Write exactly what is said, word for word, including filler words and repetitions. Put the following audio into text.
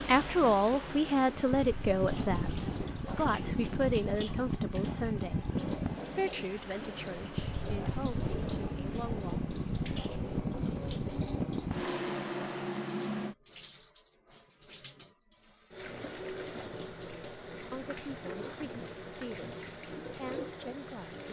After all, we had to let it go at that. But we put in an uncomfortable Sunday. Gertrude went to church, and Halsey took a long walk. All the people in the street hated it, and Jenny Bright